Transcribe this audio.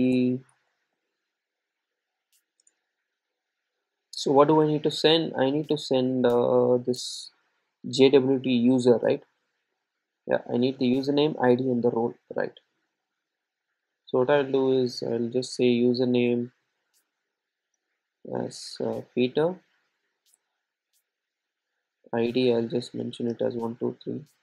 So what do I need to send? I need to send this JWT user, right? Yeah, I need the username, ID, and the role, right? So what I'll do is I'll just say username as Peter. ID, I'll just mention it as 123.